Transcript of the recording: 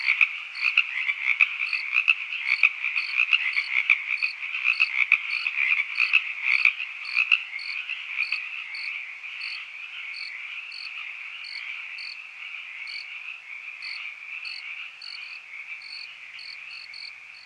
(no speech)